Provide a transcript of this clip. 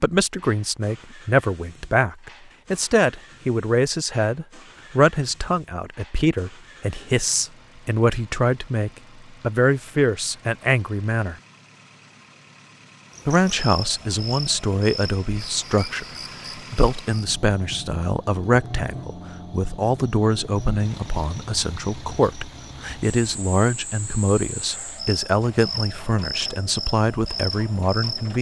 But Mr. Greensnake never winked back. Instead, he would raise his head, run his tongue out at Peter, and hiss in what he tried to make a very fierce and angry manner. The ranch house is a one-story adobe structure, built in the Spanish style of a rectangle, with all the doors opening upon a central court. It is large and commodious, is elegantly furnished, and supplied with every modern convenience